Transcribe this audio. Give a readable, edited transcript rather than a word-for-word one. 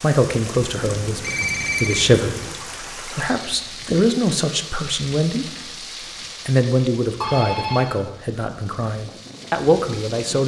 Michael came close to her and whispered, with a shiver, "Perhaps there is no such person, Wendy." And then Wendy would have cried if Michael had not been crying. That woke me, and I sewed